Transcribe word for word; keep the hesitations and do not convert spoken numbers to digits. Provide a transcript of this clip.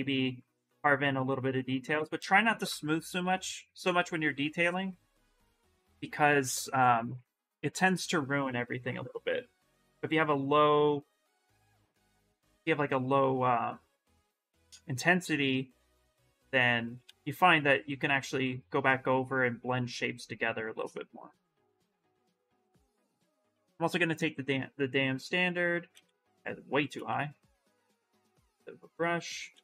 maybe carve in a little bit of details, but try not to smooth so much, so much when you're detailing, because um, it tends to ruin everything a little bit. If you have a low, if you have like a low uh, intensity, then you find that you can actually go back over and blend shapes together a little bit more. I'm also going to take the dam, the dam standard, that's way too high, bit of a brush,